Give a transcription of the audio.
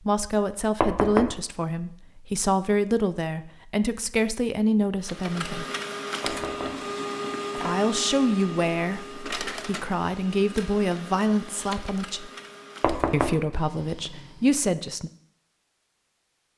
Moscow itself had little interest for him. He saw very little there, and took scarcely any notice of anything. "I'll show you where," he cried, and gave the boy a violent slap on the chin. "Fyodor Pavlovitch, you said just